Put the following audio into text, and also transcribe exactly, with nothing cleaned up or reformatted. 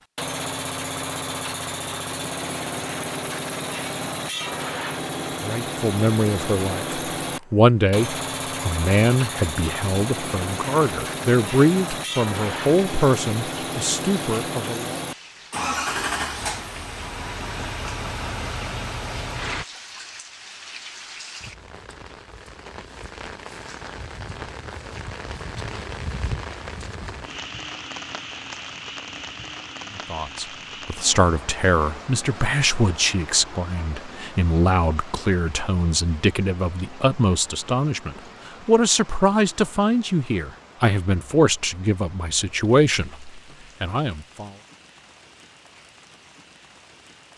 Rightful memory of her life. One day, a man had beheld her garter. There breathed from her whole person the stupor of a life. Thoughts. With a start of terror, "Mister Bashwood," she exclaimed, in loud, clear tones indicative of the utmost astonishment. "What a surprise to find you here! I have been forced to give up my situation, and I am following."